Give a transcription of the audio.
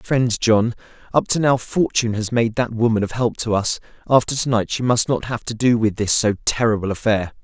Friend John, up to now fortune has made that woman of help to us. After tonight she must not have to do with this so terrible affair.